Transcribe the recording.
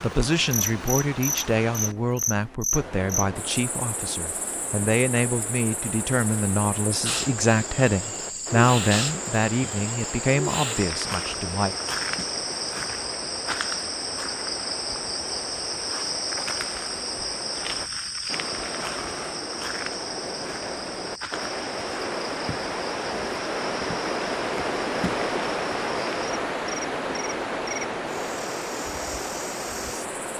The positions reported each day on the world map were put there by the chief officer, and they enabled me to determine the Nautilus's exact heading. Now then, that evening, it became obvious, much to my